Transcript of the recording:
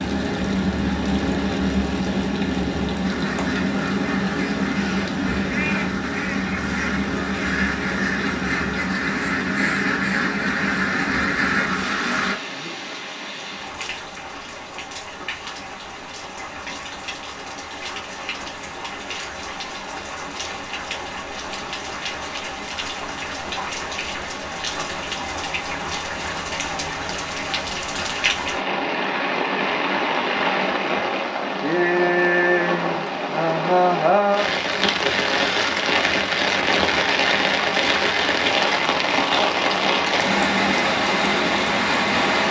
(no speech)